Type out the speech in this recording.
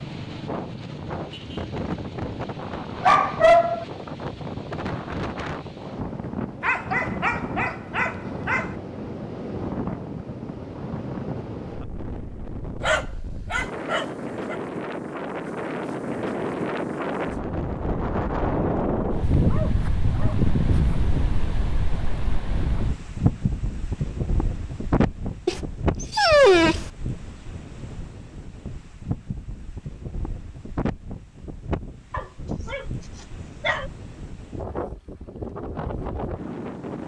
(no speech)